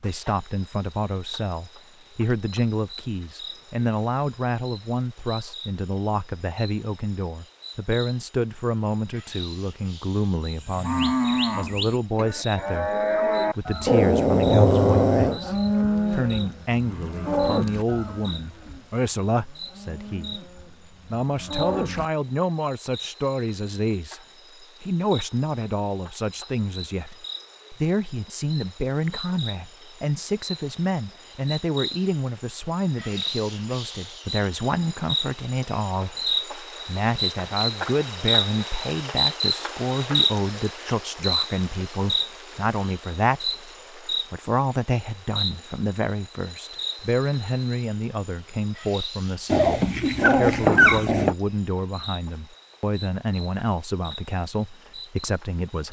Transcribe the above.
They stopped in front of Otto's cell. He heard the jingle of keys, and then a loud rattle of one thrust into the lock of the heavy oaken door. The Baron stood for a moment or two looking gloomily upon him, as the little boy sat there, with the tears running down his white face, turning angrily upon the old woman. "Ursula," said he, "thou must tell the child no more such stories as these. He knoweth not at all of such things as yet." There he had seen the Baron Conrad and 6 of his men, and that they were eating one of the swine that they had killed and roasted. But there is one comfort in it all, and that is that our good Baron paid back the score he owed the Schutzdrachen people, not only for that, but for all that they had done from the very first. Baron Henry and the other came forth from the cell, carefully closing the wooden door behind them. More than anyone else about the castle, excepting it was